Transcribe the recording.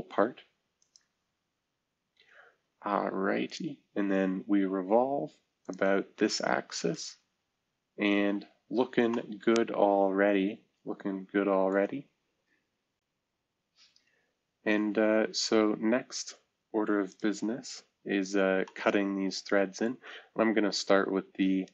part. Alrighty, and then we revolve about this axis, and looking good already. And so next order of business is cutting these threads in. I'm going to start with the